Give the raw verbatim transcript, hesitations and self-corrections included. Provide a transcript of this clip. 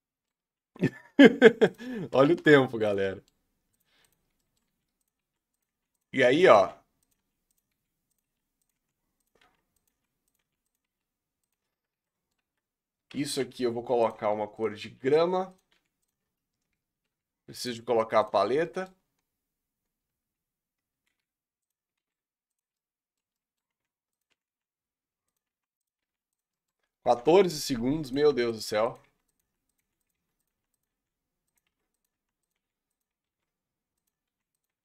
Olha o tempo, galera. E aí, ó. Isso aqui eu vou colocar uma cor de grama. Preciso de colocar a paleta. quatorze segundos, meu Deus do céu.